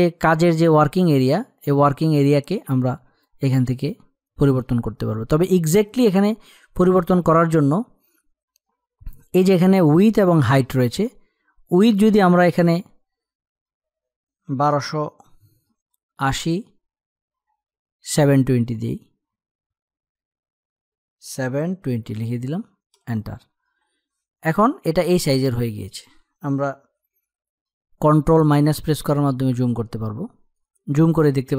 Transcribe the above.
কাজের যে working area, এই ওয়ার্কিং এরিয়াকে আমরা এখান থেকে পরিবর্তন করতে পারবো। তবে এক্স্যাক্টলি এখানে পরিবর্তন করার জন্য এই যে এখানে উইথ এবং হাইট রয়েছে, উইথ যদি আমরা এখানে 1280 720 দিই, 720 লিখে দিলাম, এন্টার। এখন এটা এই সাইজের হয়ে গিয়েছে। আমরা কন্ট্রোল মাইনাস প্রেস করার মাধ্যমে জুম করতে পারবো। জুম করে দেখতে